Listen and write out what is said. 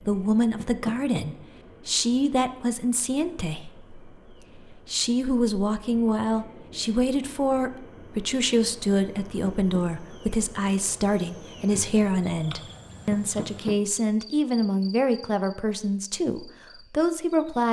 the woman of the garden, she that was enceinte, she who was walking while she waited for. Petruchio stood at the open door, with his eyes starting and his hair on end. In such a case, and even among very clever persons too, those who reply